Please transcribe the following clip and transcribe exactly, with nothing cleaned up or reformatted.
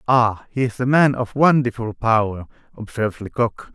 Ah, he is a man of wonderful power, observed Lecoq.